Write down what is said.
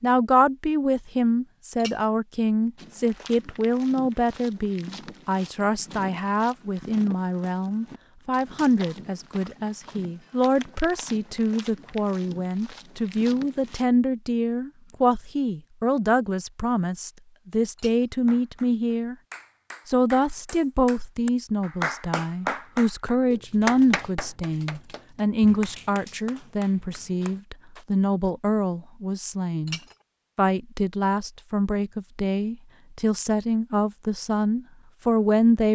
"Now God be with him," said our king, "sith it will no better be. I trust I have within my realm 500 as good as he." Lord Percy to the quarry went, to view the tender deer. Quoth he, "Earl Douglas promised this day to meet me here." So thus did both these nobles die, whose courage none could stain. An English archer then perceived the noble earl was slain. Fight did last from break of day till setting of the sun, for when they